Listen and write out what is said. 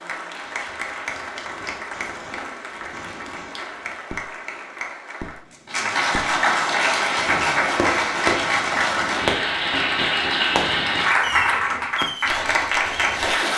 (no speech)